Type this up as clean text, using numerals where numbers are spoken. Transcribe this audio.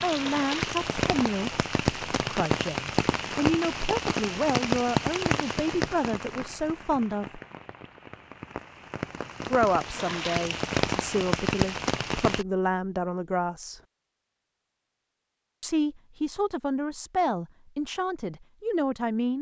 "Oh, ma'am, how can you?" cried Jem, "when you know perfectly well you're our own little baby brother that we're so fond of." "Grow up some day," said Cyril bitterly, plumping the lamb down on the grass. "See, he's sort of under a spell, enchanted, you know what I mean.